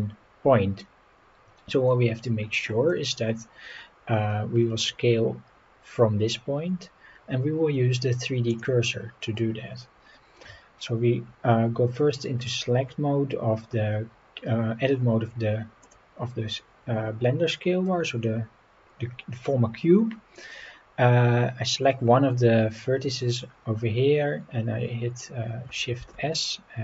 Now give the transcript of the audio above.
point. So what we have to make sure is that we will scale from this point, and we will use the 3D cursor to do that. So we go first into select mode of the edit mode of the Blender scale bar, so the form a cube. I select one of the vertices over here, and I hit Shift S